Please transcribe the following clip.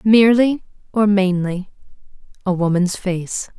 Merely or mainly, a woman's face.